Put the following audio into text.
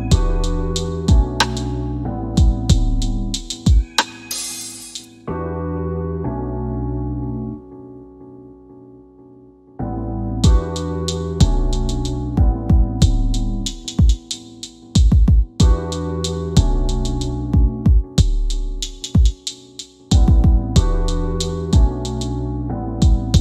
(no speech)